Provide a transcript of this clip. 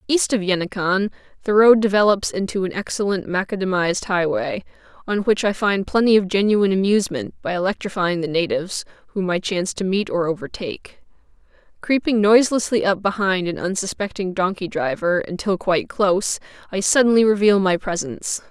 East of Yenakan, the road develops into an excellent macadamized highway, on which I find plenty of genuine amusement by electrifying the natives, whom I chance to meet or overtake. Creeping noiselessly up behind an unsuspecting donkey driver until quite close, I suddenly reveal my presence.